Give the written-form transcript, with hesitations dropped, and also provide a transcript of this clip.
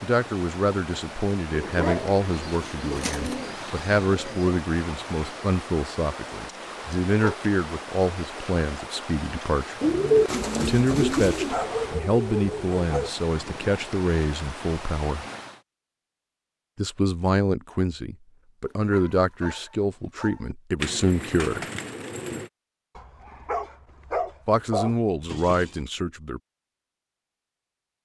The doctor was rather disappointed at having all his work to do again, but Hatteras bore the grievance most unphilosophically, as it interfered with all his plans of speedy departure. The tinder was fetched and held beneath the lens so as to catch the rays in full power. This was violent quinsy, but under the doctor's skillful treatment, it was soon cured. Foxes and wolves arrived in search of their